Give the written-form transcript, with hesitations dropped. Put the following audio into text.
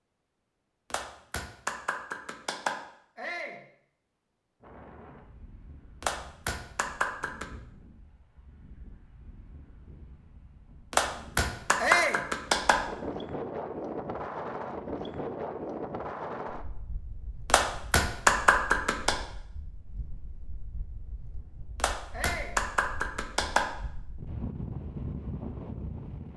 (no speech)